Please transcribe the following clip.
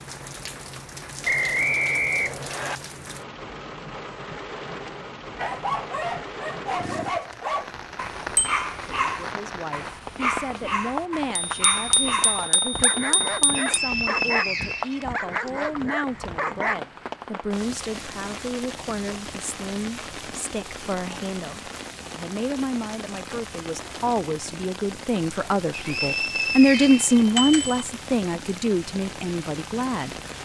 He said that no man should have his daughter who could not find someone able to eat up a whole mountain of bread. The broom stood proudly in the corner with a slim stick for a handle. I had made up my mind that my birthday was always to be a good thing for other people, and there didn't seem one blessed thing I could do to make anybody glad.